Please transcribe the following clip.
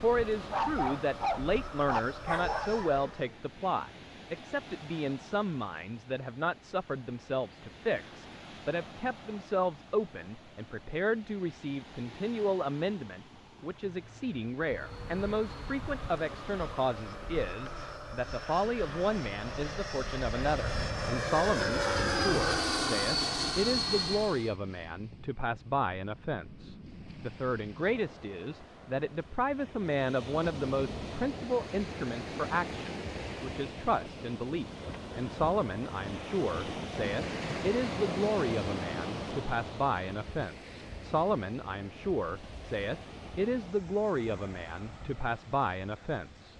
For it is true that late learners cannot so well take the ply, except it be in some minds that have not suffered themselves to fix, but have kept themselves open and prepared to receive continual amendment, which is exceeding rare. And the most frequent of external causes is, that the folly of one man is the fortune of another. And Solomon, sure, saith, it is the glory of a man to pass by an offense. The third and greatest is, that it depriveth a man of one of the most principal instruments for action, which is trust and belief. And Solomon, I am sure, saith, it is the glory of a man to pass by an offense. Solomon, I am sure, saith, it is the glory of a man to pass by an offense.